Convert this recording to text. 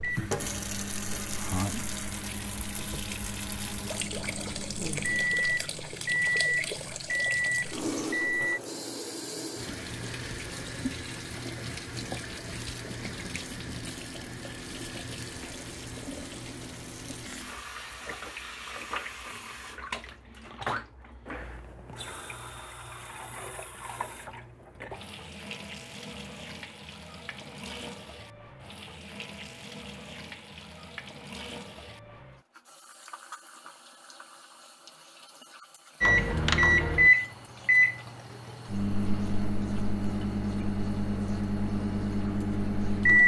(no speech)